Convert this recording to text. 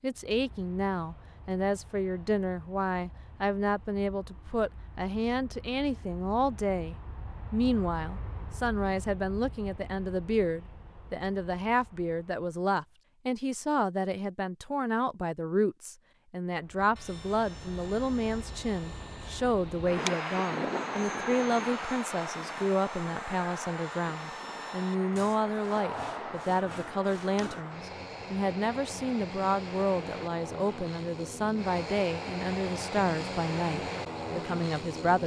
It's aching now, and as for your dinner, why, I've not been able to put a hand to anything all day." Meanwhile, Sunrise had been looking at the end of the beard, the end of the half-beard that was left, and he saw that it had been torn out by the roots, and that drops of blood from the little man's chin showed the way he had gone, and the 3 lovely princesses grew up in that palace underground, and knew no other light but that of the colored lanterns, and had never seen the broad world that lies open under the sun by day and under the stars by night, the coming of his brother.